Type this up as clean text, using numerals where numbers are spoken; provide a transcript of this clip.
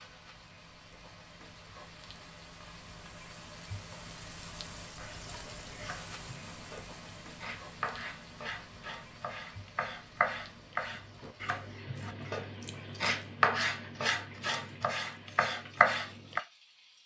(no speech)